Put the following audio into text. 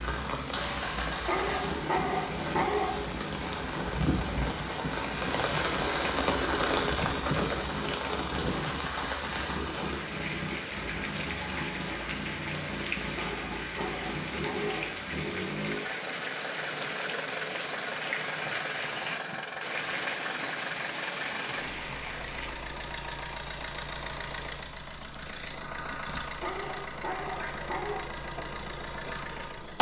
(no speech)